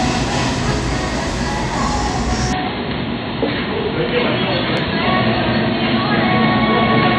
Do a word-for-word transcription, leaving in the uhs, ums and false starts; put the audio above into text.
(no speech)